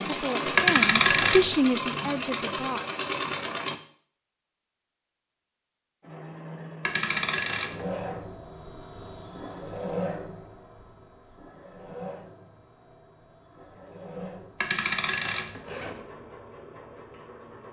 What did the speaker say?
couple of friends fishing at the edge of the dock.